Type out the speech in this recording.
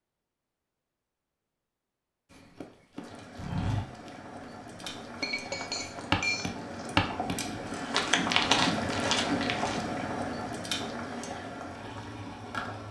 (no speech)